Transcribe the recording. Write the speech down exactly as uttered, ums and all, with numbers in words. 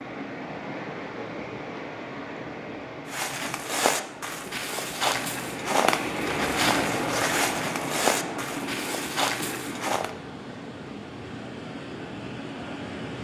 (no speech)